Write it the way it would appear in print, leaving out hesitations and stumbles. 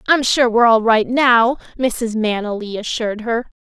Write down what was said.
"I'm sure we're all right now," Mrs. Manily assured her.